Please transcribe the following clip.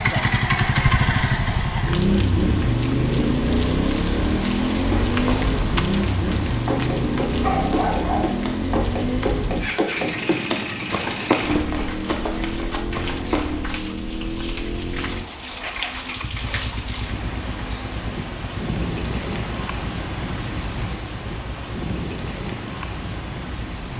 (no speech)